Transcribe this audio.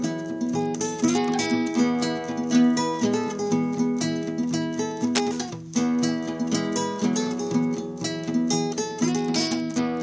(no speech)